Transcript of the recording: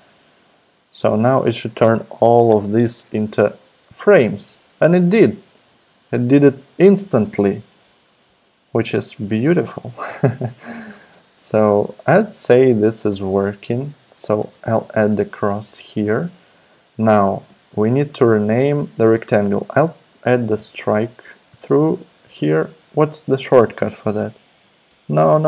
So now it should turn all of this into frames. And it did. It did it instantly, which is beautiful. So I'd say this is working. So I'll add the cross here. Now we need to rename the rectangle. I'll add the strike through here. What's the shortcut for that? No.